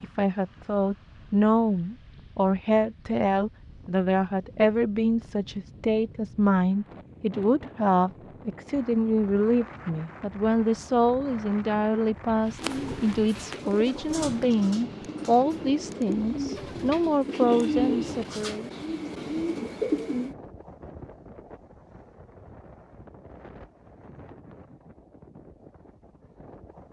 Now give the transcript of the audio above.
if I had thought, known, or heard tell that there had ever been such a state as mine, it would have exceedingly relieved me. But when the soul is entirely passed into its original being, all these things, no more frozen separation.